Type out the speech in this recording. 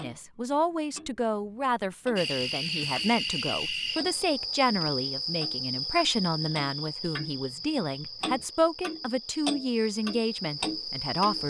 was always to go rather further than he had meant to go, for the sake generally of making an impression on the man with whom he was dealing, had spoken of a 2 years' engagement, and had offered